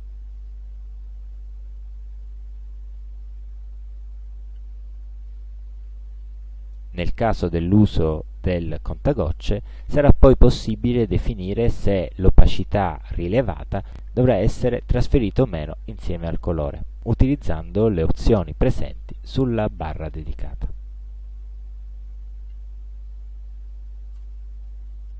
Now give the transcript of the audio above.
Nel caso dell'uso del contagocce sarà poi possibile definire se l'opacità rilevata dovrà essere trasferita o meno insieme al colore, utilizzando le opzioni presenti sulla barra dedicata.